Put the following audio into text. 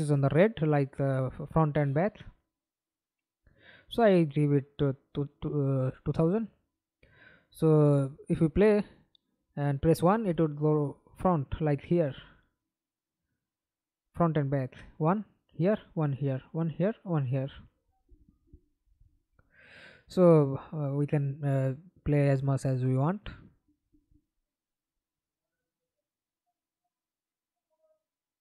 is on the red, like front and back. So I give it to 2000. So if we play and press 1, it would go front, like here, front and back, 1 here, 1 here, 1 here, 1 here. So we can play as much as we want.